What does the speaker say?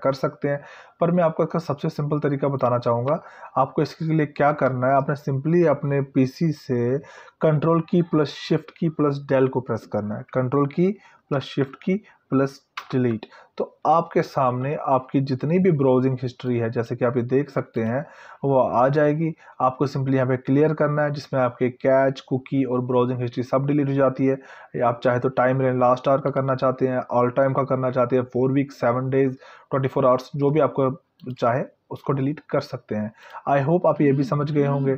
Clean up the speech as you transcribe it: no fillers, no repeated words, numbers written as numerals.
कर सकते हैं, पर मैं आपको इसका सबसे सिंपल तरीका बताना चाहूँगा। आपको इसके लिए क्या करना है, आपने सिंपली अपने पीसी से कंट्रोल की प्लस शिफ्ट की प्लस डेल को प्रेस करना है, कंट्रोल की प्लस शिफ्ट की प्लस डिलीट। तो आपके सामने आपकी जितनी भी ब्राउजिंग हिस्ट्री है, जैसे कि आप ये देख सकते हैं, वो आ जाएगी। आपको सिंपली यहाँ पे क्लियर करना है, जिसमें आपके कैच, कुकी और ब्राउजिंग हिस्ट्री सब डिलीट हो जाती है। आप चाहे तो टाइम रेंज लास्ट आवर का करना चाहते हैं, ऑल टाइम का करना चाहते हैं, 4 वीक, 7 डेज, 24 आवर्स, जो भी आपको चाहे उसको डिलीट कर सकते हैं। आई होप आप ये भी समझ गए होंगे।